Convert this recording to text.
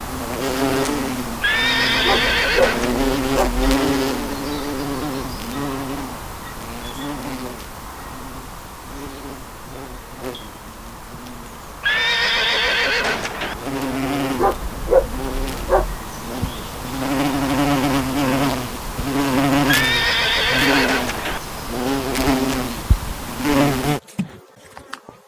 (no speech)